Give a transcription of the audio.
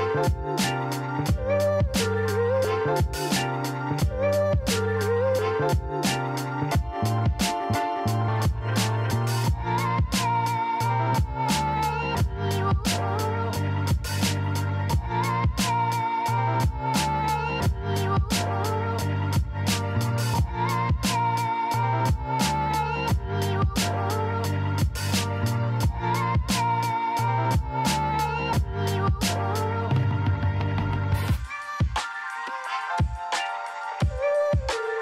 (no speech)